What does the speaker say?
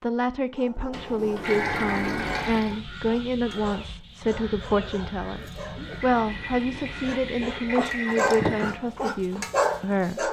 The latter came punctually to his time, and, going in at once, said to the fortune-teller, "Well, have you succeeded in the commission with which I entrusted you?" "Her."